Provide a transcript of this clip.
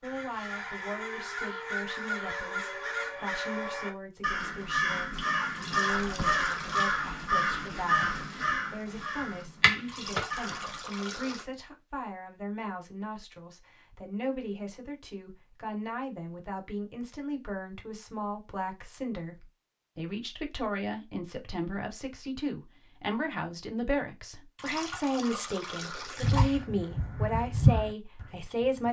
For a while the warriors stood flourishing their weapons, clashing their swords against their shields, and bringing in the red-hot fish for battle. There was a furnace in each of their stomachs, and they breathed such hot fire out of their mouths and nostrils that nobody has hitherto gone nigh them without being instantly burned to a small black cinder. They reached Victoria in September of '62, and were housed in the barracks. Perhaps I am mistaken, but believe me, what I say as much